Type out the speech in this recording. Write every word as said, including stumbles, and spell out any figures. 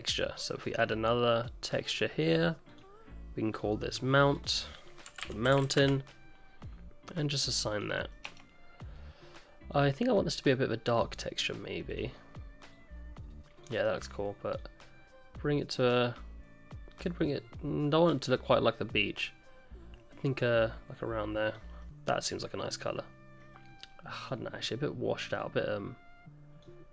texture. So if we add another texture here, we can call this mount, mountain, and just assign that. I think I want this to be a bit of a dark texture, maybe. Yeah, that looks cool, but bring it to a, could bring it, don't want it to look quite like the beach. I think uh, like around there. That seems like a nice color. I don't know, actually a bit washed out, a bit um,